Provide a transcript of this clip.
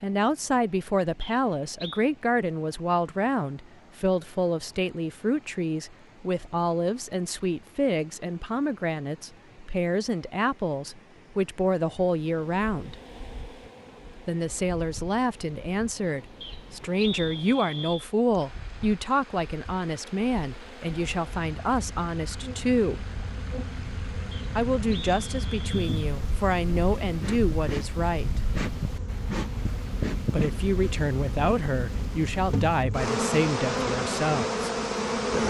And outside before the palace a great garden was walled round, filled full of stately fruit trees, with olives and sweet figs and pomegranates, pears and apples, which bore the whole year round. Then the sailors laughed and answered, "Stranger, you are no fool. You talk like an honest man, and you shall find us honest too. I will do justice between you, for I know and do what is right. But if you return without her, you shall die by the same death yourselves."